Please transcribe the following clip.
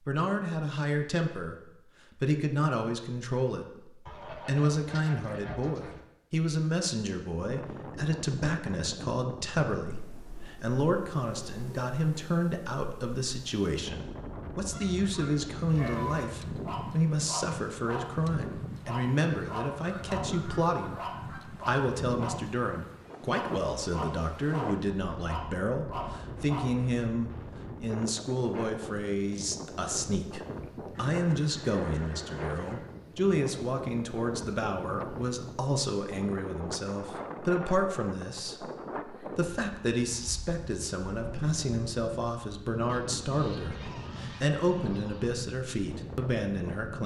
Bernard had a higher temper, but he could not always control it, and was a kind-hearted boy. He was a messenger boy at a tobacconist called Taberley, and Lord Coniston got him turned out of the situation. What's the use of his coming to life when he must suffer for his crime? And remember that if I catch you plotting, I will tell Mr. Durham. Quite well, said the doctor, who did not like Beryl, thinking him, in schoolboy phrase, a sneak. I am just going, Mr. Darrow. Julius, walking towards the bower, was also angry with himself. But apart from this, the fact that he suspected someone of passing himself off as Bernard startled her, and opened an abyss at her feet, abandoned her claim.